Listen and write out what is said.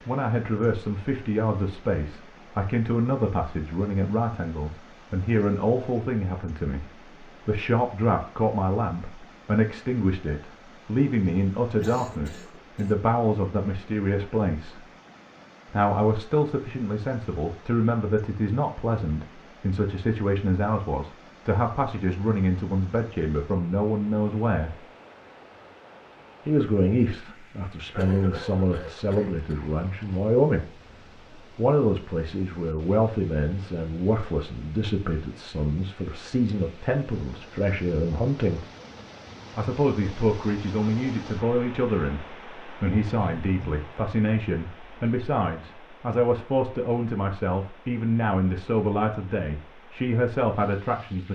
When I had traversed some 50 yards of space, I came to another passage running at right angles, and here an awful thing happened to me. The sharp draught caught my lamp and extinguished it, leaving me in utter darkness, in the bowels of that mysterious place. Now I was still sufficiently sensible to remember that it is not pleasant, in such a situation as ours was, to have passages running into one's bedchamber from no one knows where. He was going east, after spending the summer at the celebrated ranch in Wyoming, one of those places where wealthy men send worthless and dissipated sons for a season of temperance, fresh air and hunting. I suppose these poor creatures only use it to boil each other in. And he sighed deeply, fascination, and besides, as I was forced to own to myself, even now in the sober light of day, she herself had attractions